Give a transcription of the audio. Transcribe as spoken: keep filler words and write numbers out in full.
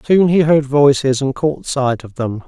Soon he heard voices and caught sight of them.